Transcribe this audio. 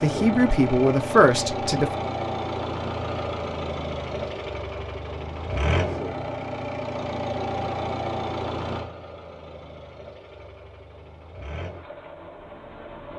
The Hebrew people were the first to